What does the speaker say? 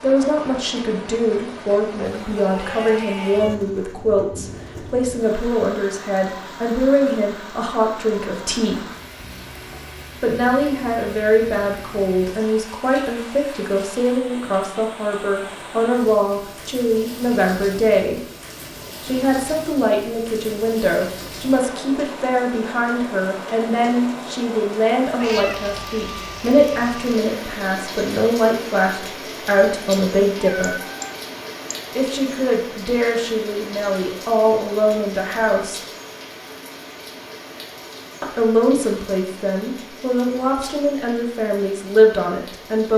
There was not much she could do to Boardman beyond covering him warmly with quilts, placing a pillow under his head, and brewing him a hot drink of tea. But Nellie had a very bad cold and was quite unfit to go sailing across the harbour on a raw, chilly November day. She had set the light in the kitchen window. She must keep it there behind her, and then she would land on the lighthouse beach. Minute after minute passed, but no light flashed out on the Big Dipper. If she could, dare she leave Nellie all alone in the house? A lonesome place then, for the lobstermen and their families lived on it, and both